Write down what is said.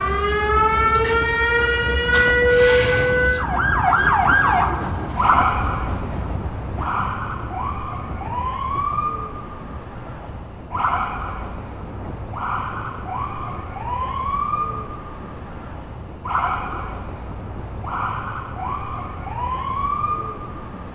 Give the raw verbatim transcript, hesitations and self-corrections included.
(no speech)